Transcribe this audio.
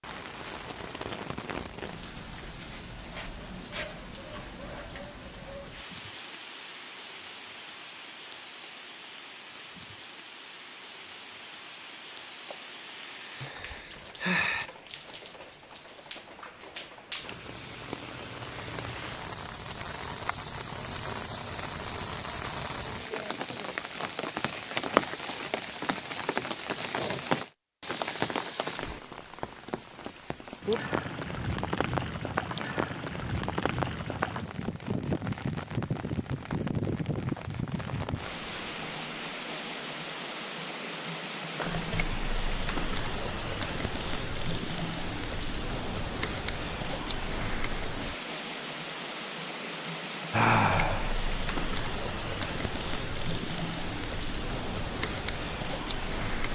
(no speech)